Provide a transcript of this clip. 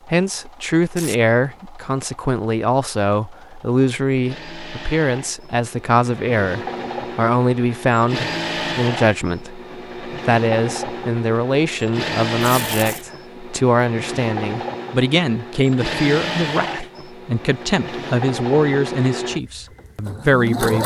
Hence, truth and error, consequently also, illusory appearance as the cause of error, are only to be found in a judgment, that is, in the relation of an object to our understanding. But again came the fear of his wrath, and contempt of his warriors and his chiefs. A very brave